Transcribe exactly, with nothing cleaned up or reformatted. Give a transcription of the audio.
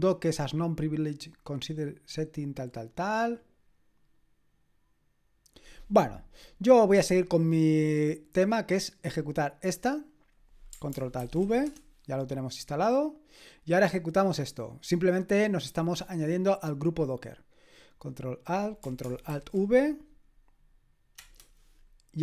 dockers as non-privileged, consider setting tal, tal, tal. Bueno, yo voy a seguir con mi tema, que es ejecutar esta. Control Alt V, ya lo tenemos instalado. Y ahora ejecutamos esto. Simplemente nos estamos añadiendo al grupo Docker. Control Alt, Control Alt V.